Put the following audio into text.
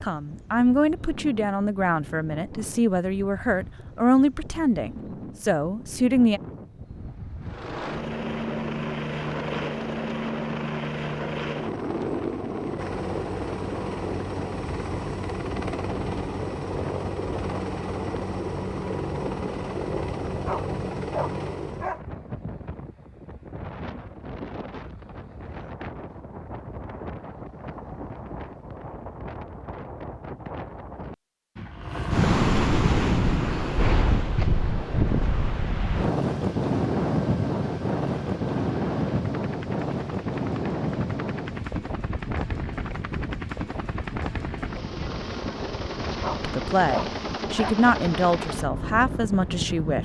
Come, I'm going to put you down on the ground for a minute to see whether you were hurt or only pretending. So, suiting the... play. She could not indulge herself half as much as she wished.